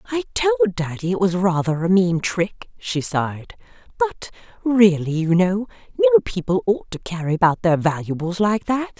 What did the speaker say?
"I told Daddy it was rather a mean trick," she sighed. "But really, you know, people ought to carry about their valuables like that."